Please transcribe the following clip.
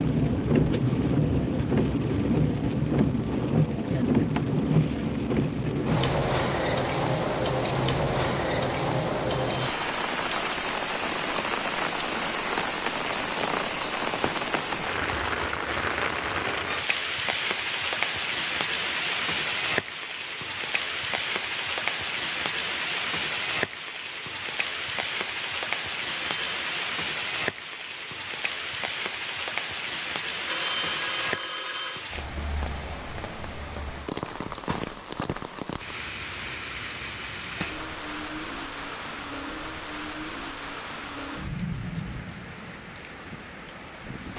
(no speech)